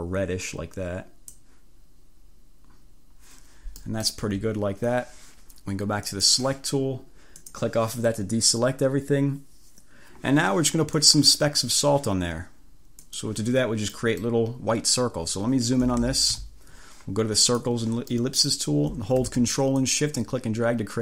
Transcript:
reddish like that. And that's pretty good like that. We can go back to the select tool, click off of that to deselect everything. And now we're just going to put some specks of salt on there. So to do that, we'll just create little white circles. So let me zoom in on this. We'll go to the circles and ellipses tool and hold Control and Shift and click and drag to create